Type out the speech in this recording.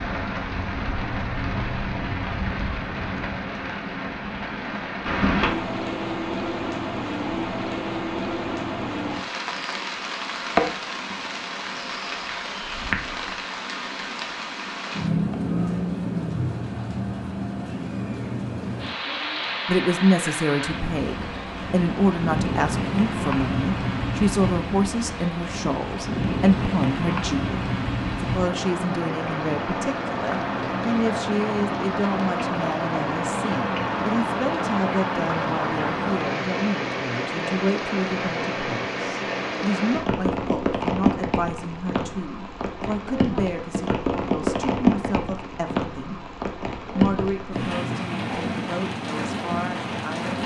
But it was necessary to pay, and in order not to ask Pink for money, she sold her horses and her shawls, and pawned her jewelry. Suppose she isn't doing anything very particular, and if she is, it don't much matter that we see. But it's better to have that done while we are here, don't we, than to wait till we get back to Paris. It is not my fault for not advising her too, for I couldn't bear to see the poor girl stripping herself of everything. Marguerite proposed to me on the boat to as far as